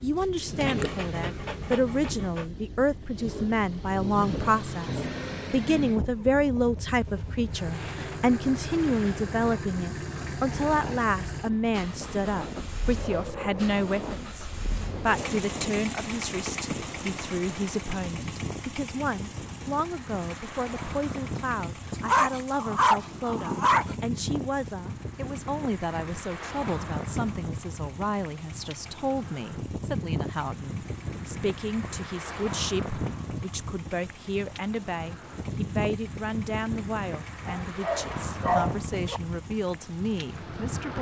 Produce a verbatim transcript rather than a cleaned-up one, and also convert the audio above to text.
You understand, Caleb, that originally the earth produced men by a long process, beginning with a very low type of creature, and continually developing it, until at last a man stood up. Frithiof had no weapons, but with a turn of his wrist he threw his opponent. Because once, long ago, before the poison cloud, I had a lover called Clodagh, and she was a... It was only that I was so troubled about something Missus O'Reilly has just told me, said Lena Houghton. Speaking to his good ship, which could both hear and obey, he bade it run down the whale and the witches. The conversation revealed to me Mister